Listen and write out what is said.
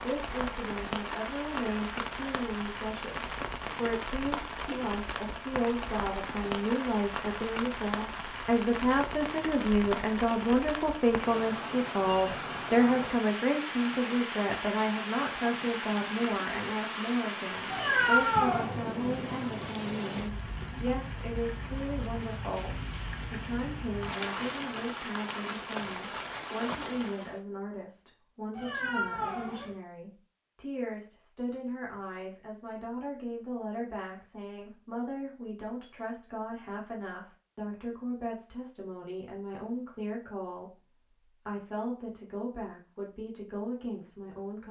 This incident has ever remained peculiarly precious, for it proves to us a CA's God upon new life opening before us. As the past has been reviewed and God's wonderful faithfulness recalled, there has come a great sense of regret that I have not trusted God more and asked more of Him, both for our family and the Chinese. Yes, it is truly wonderful. The time came when two of my late parents were deployment, one to England as an artist, one to China as a missionary. Tears stood in her eyes as my daughter gave the letter back, saying, "Mother, we don't trust God half enough." Dr. Corbett's testimony and my own clear call, I felt that to go back would be to go against my own